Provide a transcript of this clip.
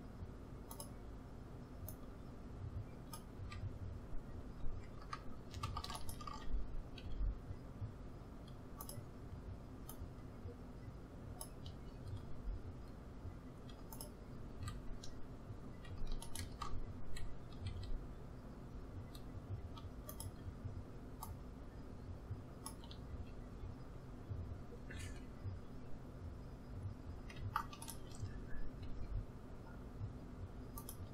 (no speech)